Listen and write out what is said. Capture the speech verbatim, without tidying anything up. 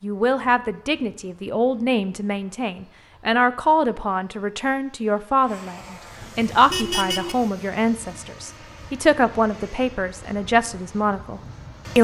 You will have the dignity of the old name to maintain, and are called upon to return to your fatherland and occupy the home of your ancestors. He took up one of the papers and adjusted his monocle.